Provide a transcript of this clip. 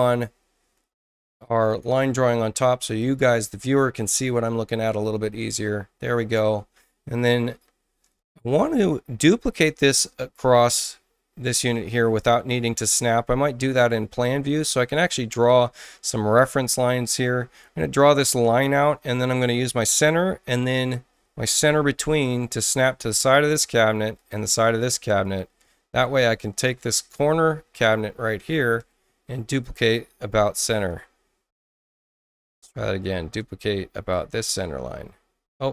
on our line drawing on top so you guys, the viewer, can see what I'm looking at a little bit easier. There we go. And then I want to duplicate this across this unit here without needing to snap. I might do that in plan view so I can actually draw some reference lines here. I'm going to draw this line out, and then I'm going to use my center and then my center between to snap to the side of this cabinet and the side of this cabinet. That way I can take this corner cabinet right here and duplicate about center. Let's try that again. Duplicate about this center line. Oh,